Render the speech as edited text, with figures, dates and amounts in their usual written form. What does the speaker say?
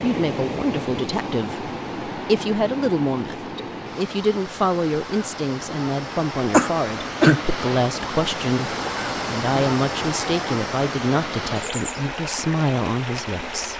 You'd make a wonderful detective. If you had a little more method. If you didn't follow your instincts and that bump on your forehead. The last question. And I am much mistaken if I did not detect an evil smile on his lips.